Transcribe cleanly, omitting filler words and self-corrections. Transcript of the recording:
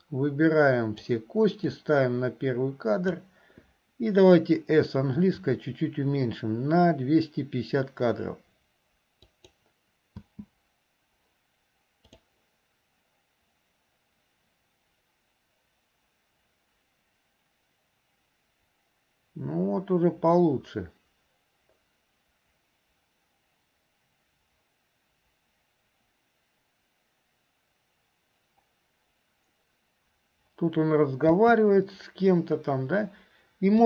Выбираем все кости, ставим на первый кадр. И давайте S английское чуть-чуть уменьшим на 250 кадров. Ну вот уже получше. Тут он разговаривает с кем-то там, да? И